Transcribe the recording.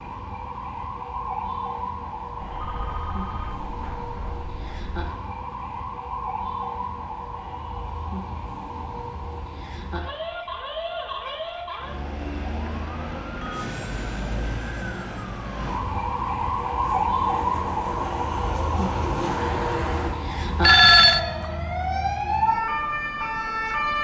(no speech)